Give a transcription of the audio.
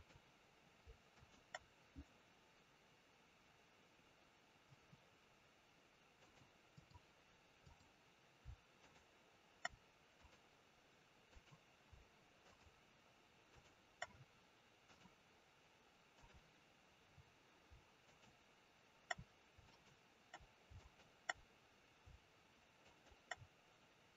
(no speech)